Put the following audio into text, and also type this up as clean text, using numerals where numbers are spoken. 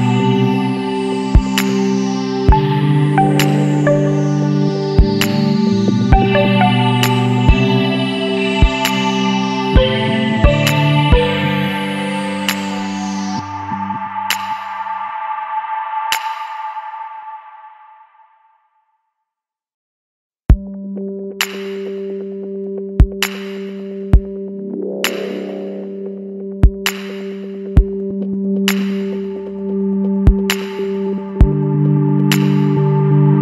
(no speech)